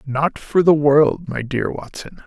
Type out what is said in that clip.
Not for the world, my dear Watson.